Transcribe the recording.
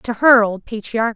to her old patriarch.